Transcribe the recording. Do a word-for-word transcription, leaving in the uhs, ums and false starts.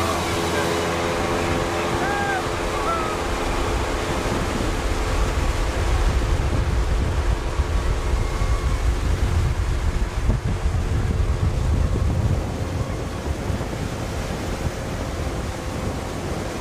(no speech)